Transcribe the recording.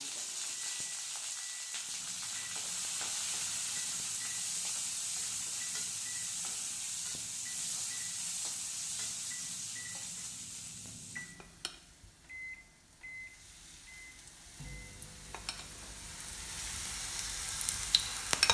(no speech)